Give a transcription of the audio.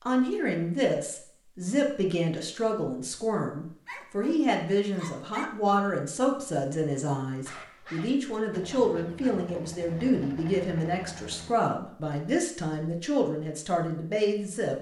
On hearing this, Zip began to struggle and squirm, for he had visions of hot water and soap suds in his eyes, with each one of the children feeling it was their duty to give him an extra scrub. By this time, the children had started to bathe Zip